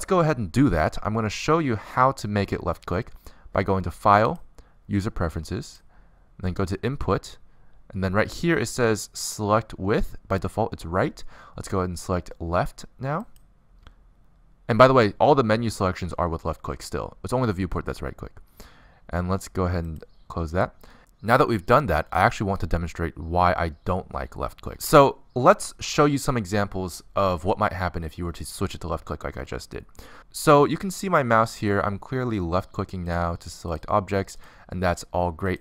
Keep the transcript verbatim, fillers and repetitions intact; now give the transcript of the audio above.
Let's go ahead and do that. I'm going to show you how to make it left click by going to File, User Preferences, and then go to Input, and then right here it says Select With. By default it's right. Let's go ahead and select left now. And by the way, all the menu selections are with left click still. It's only the viewport that's right click. And let's go ahead and close that. Now that we've done that, I actually want to demonstrate why I don't like left click. So let's show you some examples of what might happen if you were to switch it to left click like I just did. So you can see my mouse here. I'm clearly left clicking now to select objects, and that's all great